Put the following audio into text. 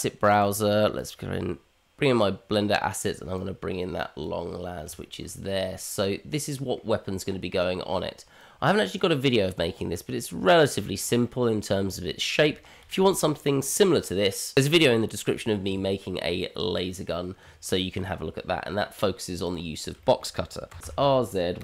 asset browser. Let's go and bring in my Blender assets, and I'm going to bring in that long las, which is there. So this is what weapon's going to be going on it. I haven't actually got a video of making this, but it's relatively simple in terms of its shape. If you want something similar to this, there's a video in the description of me making a laser gun, so you can have a look at that, and that focuses on the use of box cutter. It's RZ